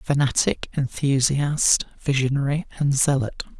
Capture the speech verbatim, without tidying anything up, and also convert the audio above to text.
fanatic, enthusiast, visionary and zealot.